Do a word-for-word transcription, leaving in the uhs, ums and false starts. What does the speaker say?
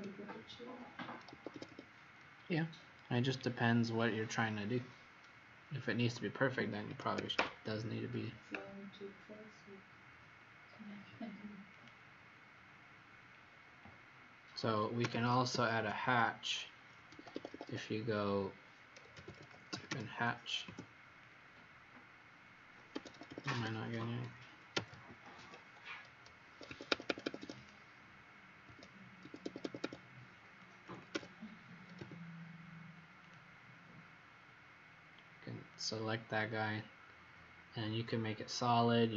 Yeah, it just depends what you're trying to do. If it needs to be perfect, then it probably does need to be. So we can also add a hatch. If you go type in hatch, am I not getting it? Select that guy, and you can make it solid.